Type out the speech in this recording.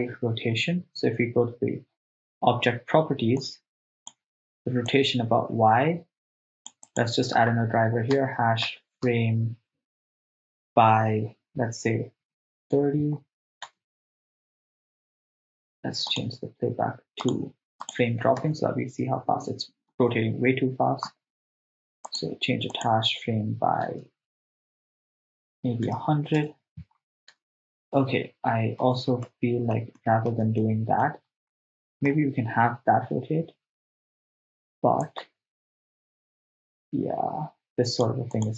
rotation. So if we go to the object properties, the rotation about Y, let's just add in a driver here, hash frame by, let's say 30. Let's change the playback to frame dropping so that we see how fast it's rotating, way too fast. So change it hash frame by maybe 100. Okay, I also feel like rather than doing that, maybe we can have that rotate. But yeah, this sort of a thing is